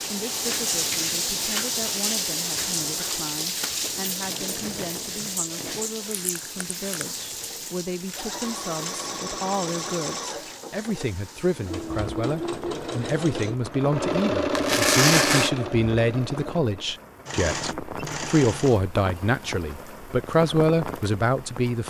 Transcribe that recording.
In this disposition they pretended that one of them had committed a crime, and had been condemned to be hung a quarter of a league from the village, where they betook themselves with all their goods. Everything had thriven with Crasweller, and everything must belong to Eva, as soon as he should have been led into the college. Yet 3 or 4 had died naturally, but Crasweller was about to be the